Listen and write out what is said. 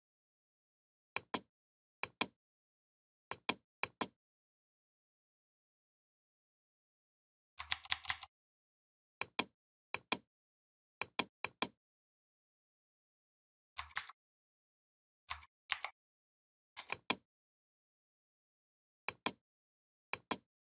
(no speech)